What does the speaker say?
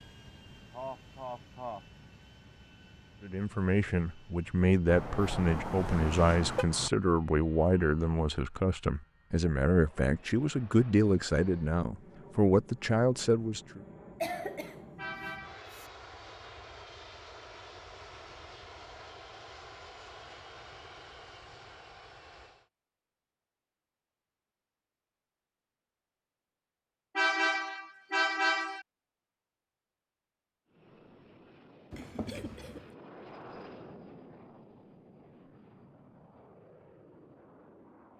Information which made that personage open his eyes considerably wider than was his custom. As a matter of fact, she was a good deal excited now, for what the child said was true.